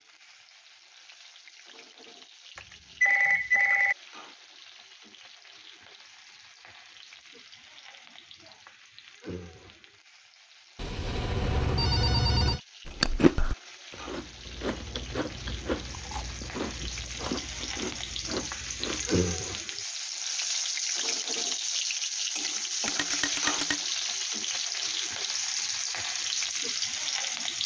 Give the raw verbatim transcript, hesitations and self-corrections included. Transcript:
(no speech)